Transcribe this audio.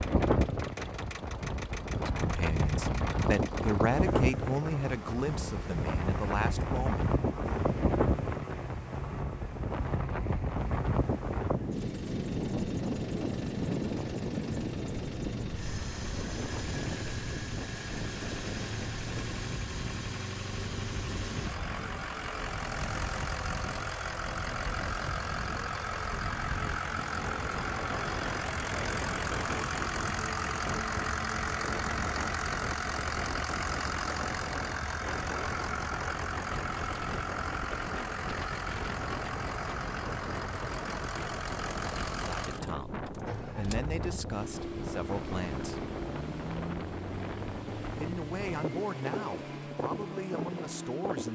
His companions that Eradicate only had a glimpse of the man at the last moment. And then they discussed several plans. Getting away on board now, probably among the stores in